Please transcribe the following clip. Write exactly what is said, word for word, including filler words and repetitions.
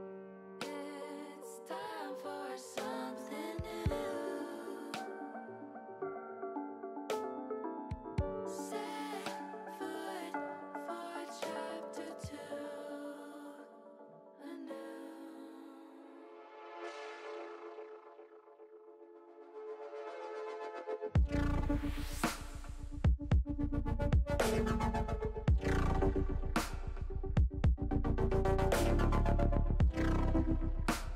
(no speech)